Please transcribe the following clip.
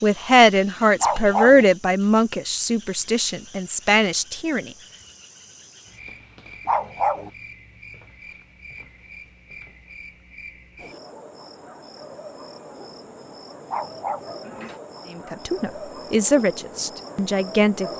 with head and hearts perverted by monkish superstition and Spanish tyranny. Named Katuna is the richest and gigantic